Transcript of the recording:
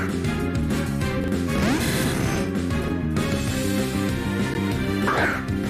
(no speech)